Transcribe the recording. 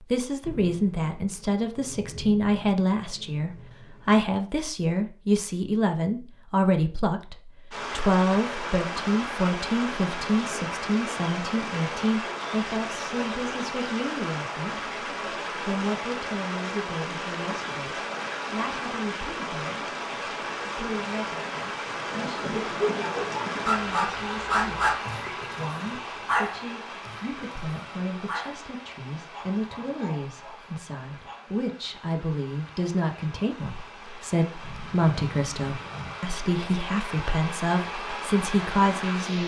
This is the reason that instead of the 16 I had last year, I have this year, you see 11, already plucked, 12, 13, 14, 15, 16, 17, 18. If that's the business with you, Walter, then what they told me the day before yesterday, not having a pretty bad, blue record, I should be pretty one, Richie, you could plant one of the chestnut trees and the tuileries inside, which, I believe, does not contain one, said Monte Cristo. He half repents of, since he causes you